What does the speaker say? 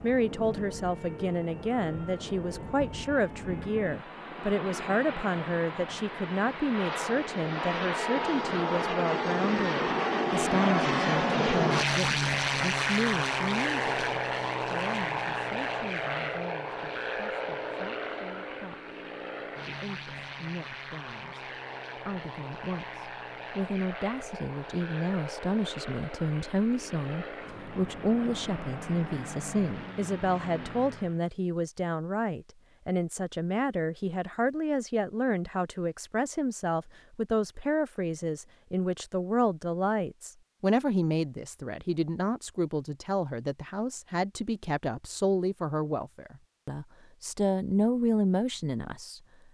Mary told herself again and again that she was quite sure of Tregear, but it was hard upon her that she could not be made certain that her certainty was well grounded. The stanzas of the poem written and smooth and music. I began at once, with an audacity which even now astonishes me, to intone the song which all the shepherds in Avisa sing. Isabel had told him that he was downright, and in such a matter he had hardly as yet learned how to express himself with those paraphrases in which the world delights. Whenever he made this threat, he did not scruple to tell her that the house had to be kept up solely for her welfare. Stir no real emotion in us,